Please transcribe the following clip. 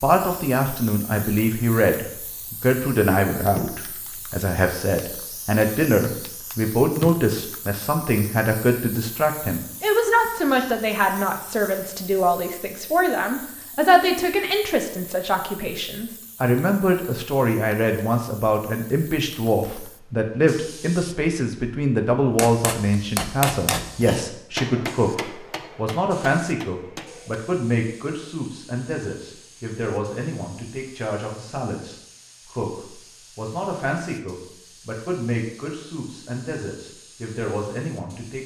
Part of the afternoon, I believe, he read. Gertrude and I were out, as I have said, and at dinner, we both noticed that something had occurred to distract him. It was not so much that they had not servants to do all these things for them, as that they took an interest in such occupations. I remembered a story I read once about an impish dwarf that lived in the spaces between the double walls of an ancient castle. Yes, she could cook. Was not a fancy cook, but could make good soups and desserts if there was anyone to take charge of the salads. Cook. Was not a fancy cook, but could make good soups and desserts if there was anyone to take